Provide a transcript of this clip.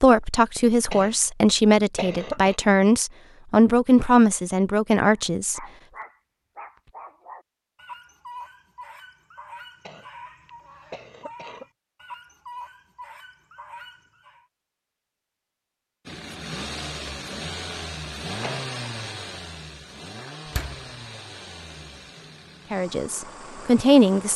Thorpe talked to his horse, and she meditated, by turns, on broken promises and broken arches. Carriages, containing the